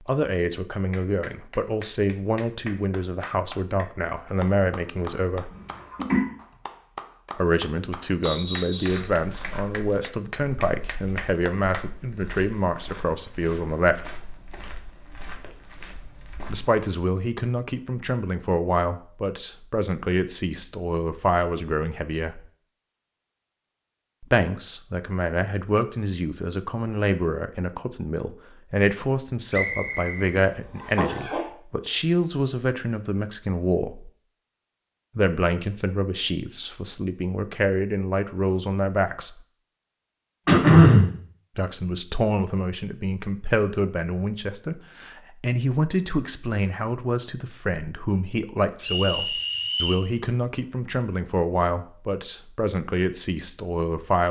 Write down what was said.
Other aids were coming or going, but all save 1 or 2 windows of the house were dark now, and the merrymaking was over. A regiment with 2 guns led the advance on the west of the turnpike, and the heavier mass of infantry marched across the fields on the left. Despite his will, he could not keep from trembling for a while, but presently it ceased, although the fire was growing heavier. Banks, their commander, had worked in his youth as a common labourer in a cotton mill, and had forced himself up by vigour and energy, but Shields was a veteran of the Mexican War. Their blankets and rubber sheaths for sleeping were carried in light rolls on their backs. Jackson was torn with emotion at being compelled to abandon Winchester, and he wanted to explain how it was to the friend whom he liked so well. His will he could not keep from trembling for a while, but presently it ceased, although the fire